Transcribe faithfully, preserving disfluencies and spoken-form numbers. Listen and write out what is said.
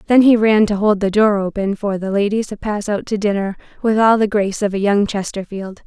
Then he ran to hold the door open for the ladies to pass out to dinner with all the grace of a young Chesterfield.